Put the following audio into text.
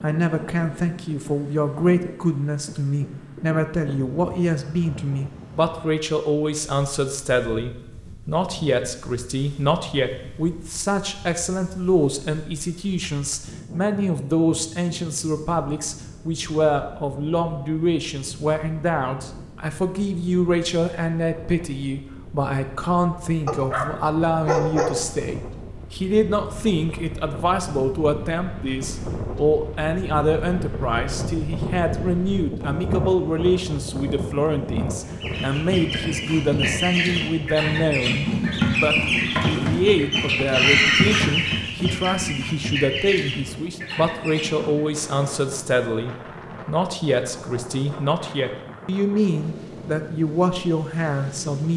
I never can thank you for your great goodness to me, never tell you what he has been to me. But Rachel always answered steadily, "Not yet, Christie, not yet." With such excellent laws and institutions, many of those ancient republics which were of long durations were endowed. I forgive you, Rachel, and I pity you, but I can't think of allowing you to stay. He did not think it advisable to attempt this or any other enterprise till he had renewed amicable relations with the Florentines and made his good understanding with them known. But with the aid of their reputation, he trusted he should attain his wish. But Rachel always answered steadily, "Not yet, Christie, not yet." Do you mean that you wash your hands of me